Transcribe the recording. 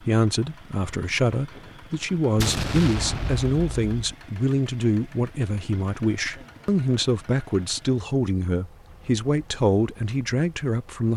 He answered, after a shudder, that she was, in this as in all things, willing to do whatever he might wish. He flung himself backwards, still holding her. His weight told, and he dragged her up from the